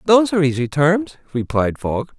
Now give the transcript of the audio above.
"Those are easy terms," replied Fogg.